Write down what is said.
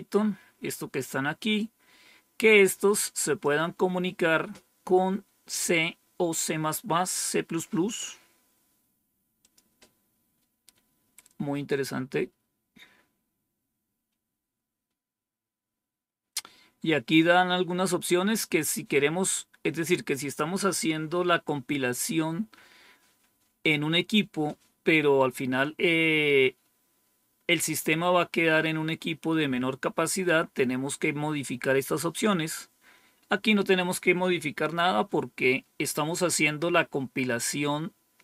esto que están aquí, que estos se puedan comunicar con C o C++, C++. Muy interesante. Y aquí dan algunas opciones que si queremos, es decir, que si estamos haciendo la compilación en un equipo, pero al final el sistema va a quedar en un equipo de menor capacidad, tenemos que modificar estas opciones. Aquí no tenemos que modificar nada porque estamos haciendo la compilación